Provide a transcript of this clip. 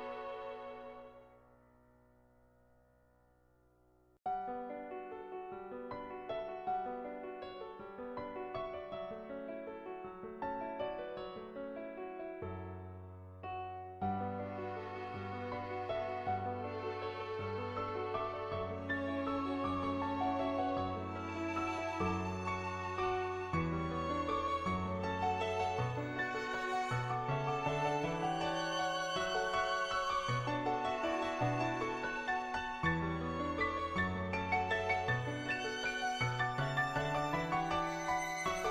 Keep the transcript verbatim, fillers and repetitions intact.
(no speech)